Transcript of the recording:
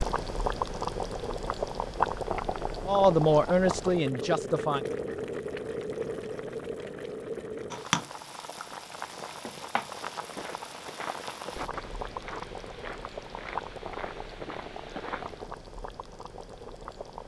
All the more earnestly and justifying.